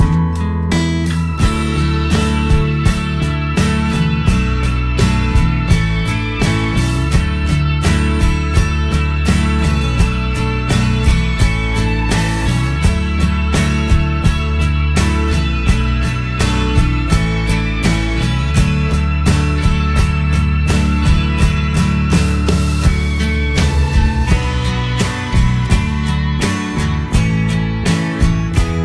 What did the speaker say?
(no speech)